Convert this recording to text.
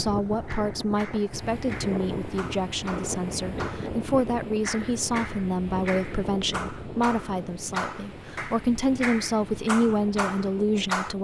saw what parts might be expected to meet with the objection of the censor, and for that reason he softened them by way of prevention, modified them slightly, or contented himself with innuendo and allusion to